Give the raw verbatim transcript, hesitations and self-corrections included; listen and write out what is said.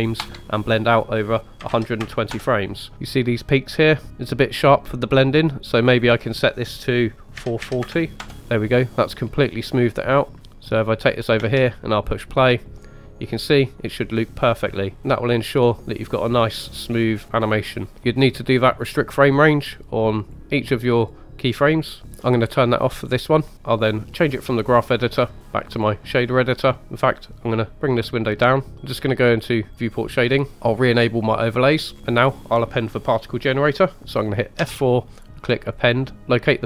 and blend out over one hundred twenty frames. You see these peaks here? It's a bit sharp for the blending, so maybe I can set this to four forty. There we go, that's completely smoothed it out. So if I take this over here and I'll push play, you can see it should loop perfectly. And that will ensure that you've got a nice smooth animation. You'd need to do that restrict frame range on each of your keyframes. I'm going to turn that off for this one. I'll then change it from the graph editor back to my shader editor. In fact, I'm going to bring this window down. I'm just going to go into viewport shading. I'll re-enable my overlays, and now I'll append the particle generator. So I'm going to hit F four, click append, locate the